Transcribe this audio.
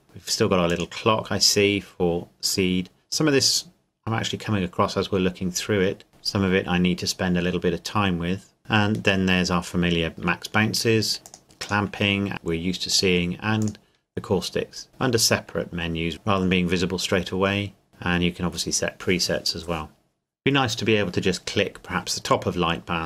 We've still got our little clock, I see, for seed. Some of this I'm actually coming across as we're looking through it. Some of it I need to spend a little bit of time with. And then there's our familiar max bounces, clamping we're used to seeing, and the caustics under separate menus rather than being visible straight away. And you can obviously set presets as well. It'd be nice to be able to just click perhaps the top of light band